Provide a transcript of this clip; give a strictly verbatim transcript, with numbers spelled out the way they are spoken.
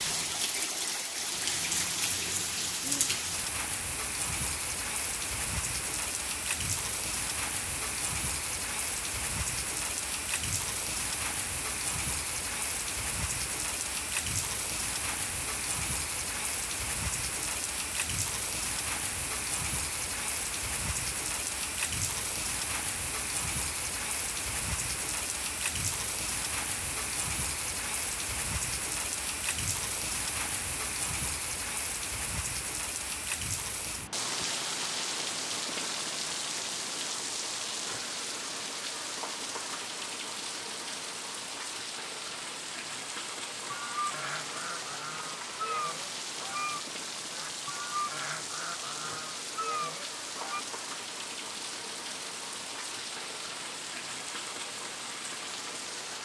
(no speech)